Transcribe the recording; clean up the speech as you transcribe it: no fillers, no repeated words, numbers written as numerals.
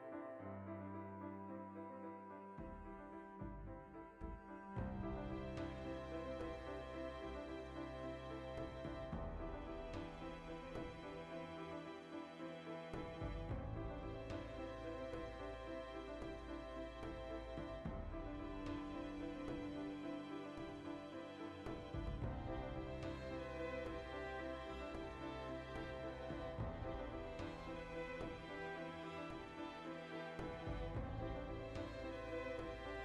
(no speech)